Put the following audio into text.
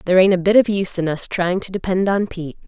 There ain't a bit of use in us trying to depend on Pete.